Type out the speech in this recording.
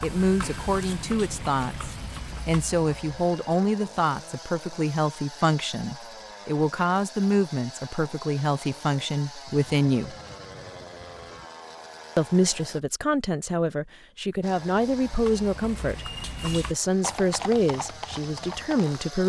It moves according to its thoughts. And so if you hold only the thoughts of perfectly healthy function, it will cause the movements of perfectly healthy function within you. Self-mistress of its contents, however, she could have neither repose nor comfort, and with the sun's first rays, she was determined to